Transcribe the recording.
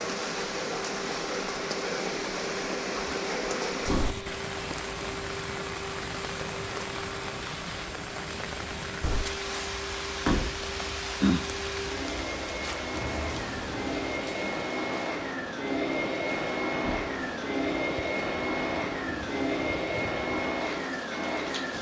(no speech)